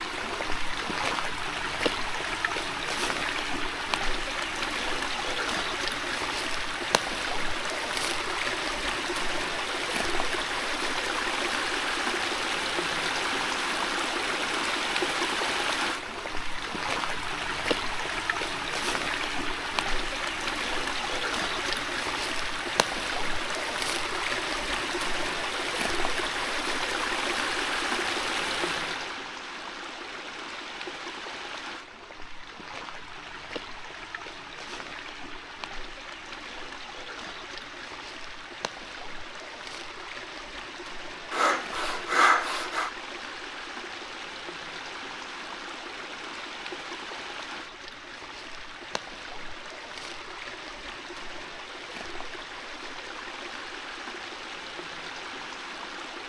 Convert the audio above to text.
(no speech)